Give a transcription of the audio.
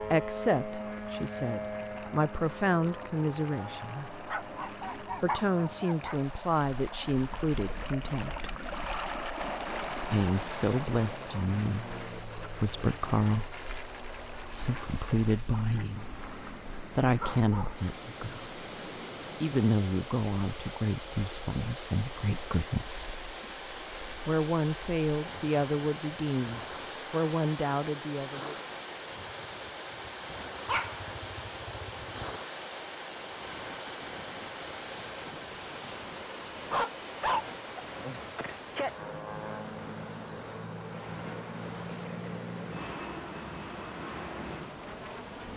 Accept, she said, my profound commiseration. Her tone seemed to imply that she included contempt. I am so blessed in you, whispered Carl, so completed by you, that I cannot let you go, even though you go on to great usefulness and great goodness. Where one failed, the other would redeem. Where one doubted, the other would...